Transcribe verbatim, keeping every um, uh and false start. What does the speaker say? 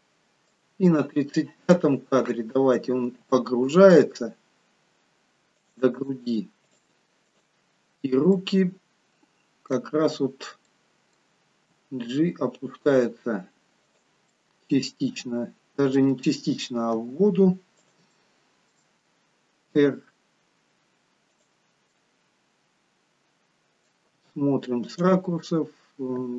И на тридцать пятом кадре давайте, он погружается до груди. И руки как раз вот G опускаются частично, даже не частично, а в воду. R смотрим с ракурсов.